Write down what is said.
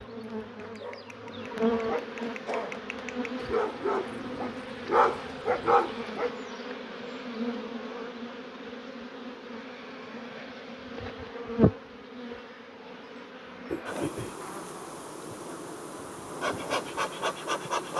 (no speech)